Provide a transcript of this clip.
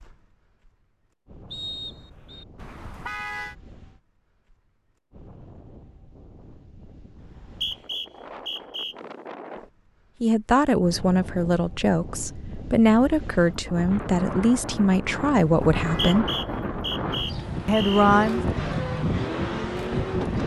He had thought it was one of her little jokes, but now it occurred to him that at least he might try what would happen. Head run.